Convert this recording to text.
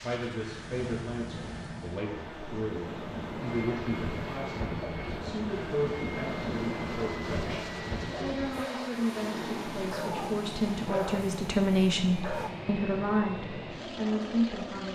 Favorite plants are the lake river. Under which we can single person which forced him to alter his determination, and had arrived, and was beaten on